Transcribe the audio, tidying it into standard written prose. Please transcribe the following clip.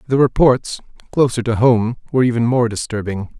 The reports, closer to home, were even more disturbing.